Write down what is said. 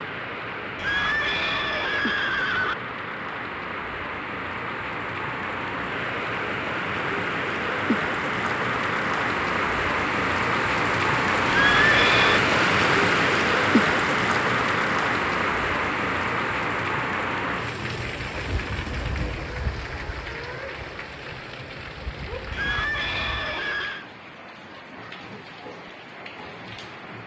(no speech)